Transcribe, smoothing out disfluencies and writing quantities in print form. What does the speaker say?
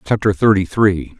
Chapter 33.